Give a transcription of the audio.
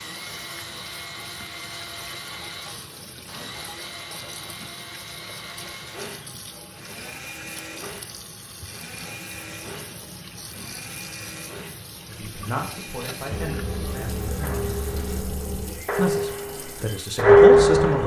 Not supported by tenders. That is to say, the whole system of